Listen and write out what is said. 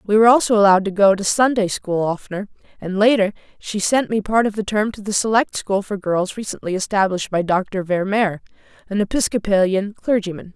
We were also allowed to go to Sunday school oftener, and later she sent me part of the term to the select school for girls recently established by Dr. Vermeer, an Episcopalian clergyman.